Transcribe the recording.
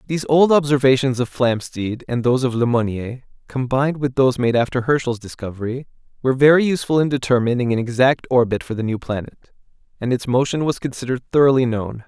These old observations of Flamsteed and those of Lemonnier, combined with those made after Herschel's discovery, were very useful in determining an exact orbit for the new planet, and its motion was considered thoroughly known.